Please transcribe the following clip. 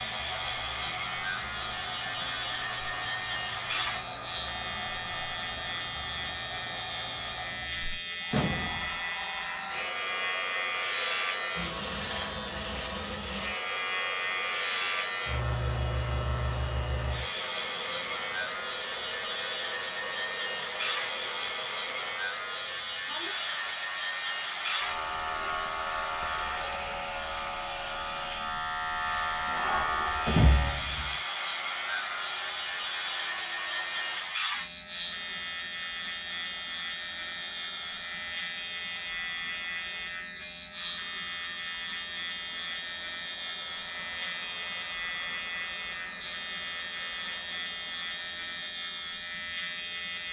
(no speech)